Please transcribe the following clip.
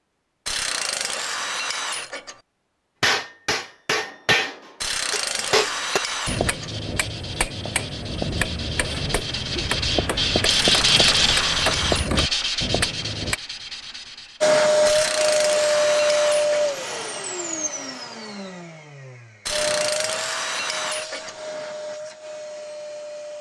(no speech)